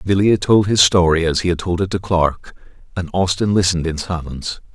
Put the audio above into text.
Villiers told his story as he had told it to Clark, and Austen listened in silence.